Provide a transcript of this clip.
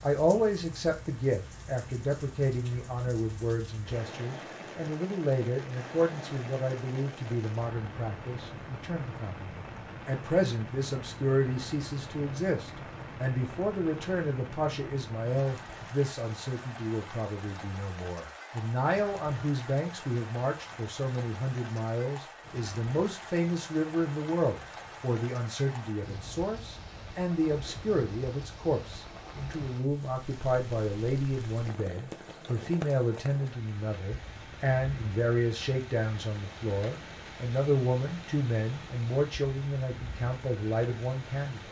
I always accept the gift after deprecating the honor with words and gestures, and a little later, in accordance with what I believe to be the modern practice, return the compliment. At present, this obscurity ceases to exist, and before the return of the Pasha Ismail, this uncertainty will probably be no more. The Nile, on whose banks we have marched for so many 100 miles, is the most famous river in the world for the uncertainty of its source and the obscurity of its course. Into a room occupied by a lady in one bed, her female attendant in another, and, in various shakedowns on the floor, another woman, 2 men, and more children than I could count by the light of one candle.